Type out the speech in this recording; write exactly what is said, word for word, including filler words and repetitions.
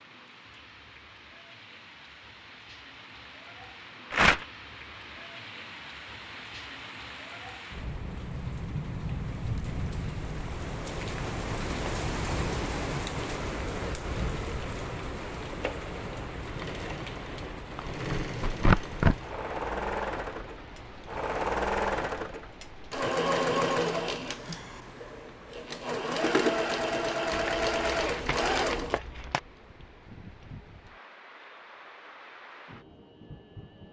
(no speech)